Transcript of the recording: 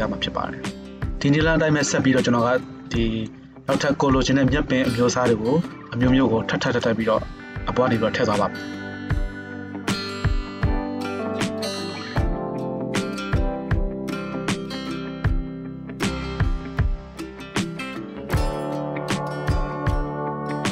ရမှာဖြစ်ပါတယ်ဒီနည်းလမ်းအတိုင်းပဲဆက်ပြီးတော့ကျွန်တော်ကဒီနောက်ထပ်ကိုလိုချင်တဲ့မြက်ပင်အမျိုးအစားတွေကိုအမျိုးမျိုးကိုထပ်ပြီးတော့အပွားနေပြီးတော့ထည့်သွားပါမယ်